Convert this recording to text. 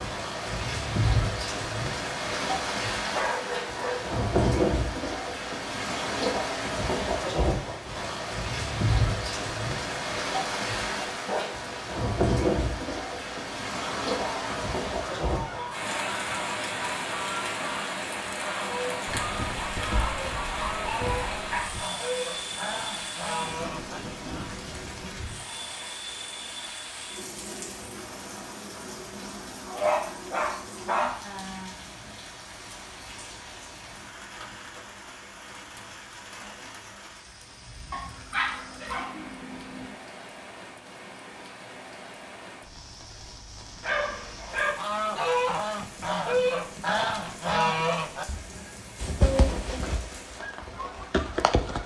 (no speech)